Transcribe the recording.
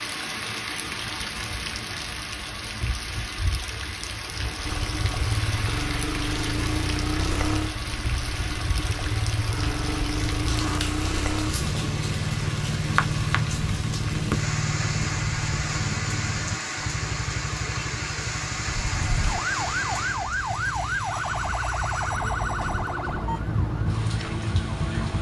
(no speech)